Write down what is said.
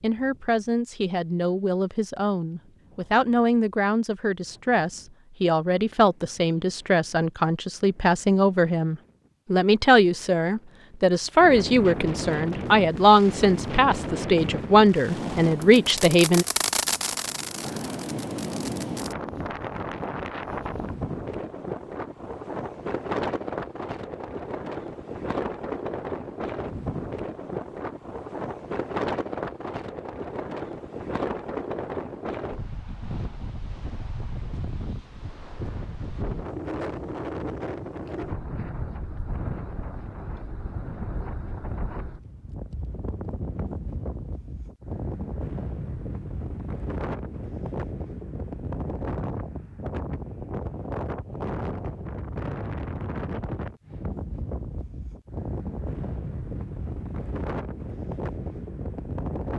In her presence he had no will of his own. Without knowing the grounds of her distress, he already felt the same distress unconsciously passing over him. "Let me tell you, sir, that as far as you were concerned, I had long since passed the stage of wonder, and had reached the haven."